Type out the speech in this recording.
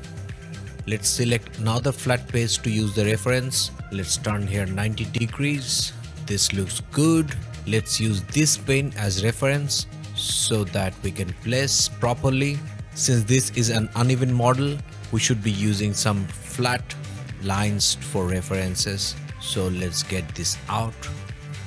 Let's select another flat page to use the reference. Let's turn here 90 degrees. This looks good. Let's use this pen as reference so that we can place properly. Since this is an uneven model, we should be using some flat lines for references. So let's get this out.